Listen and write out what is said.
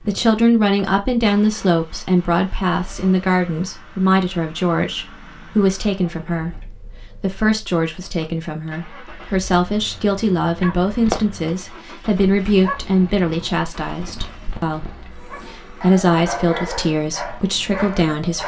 The children running up and down the slopes and broad paths in the gardens reminded her of George, who was taken from her. The first George was taken from her. Her selfish, guilty love in both instances had been rebuked and bitterly chastised. Well, and his eyes filled with tears, which trickled down his